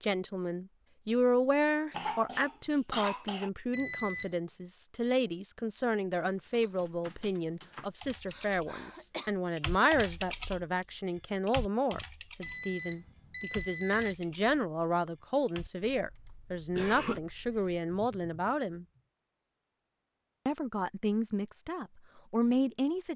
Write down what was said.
Gentlemen, you are aware or apt to impart these imprudent confidences to ladies concerning their unfavourable opinion of Sister Fair Ones, and one admires that sort of action in Ken all the more, said Stephen, because his manners in general are rather cold and severe. There's nothing sugary and maudlin about him. Never got things mixed up, or made any